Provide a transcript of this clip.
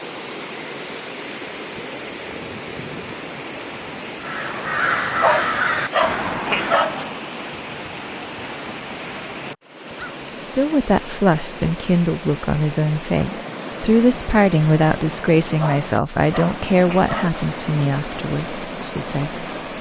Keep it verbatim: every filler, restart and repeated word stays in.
Still with that flushed and kindled look on his own face. Through this parting without disgracing myself, I don't care what happens to me afterward, she said.